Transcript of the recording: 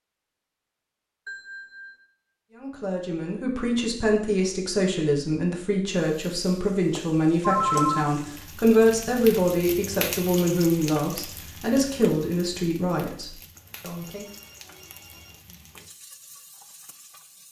A young clergyman who preaches pantheistic socialism in the Free Church of some provincial manufacturing town converts everybody except the woman whom he loves and is killed in a street riot. Donkey.